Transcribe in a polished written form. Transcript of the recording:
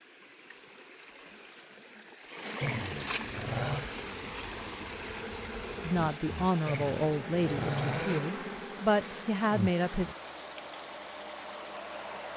Not the honorable old lady interfered, but he had made up his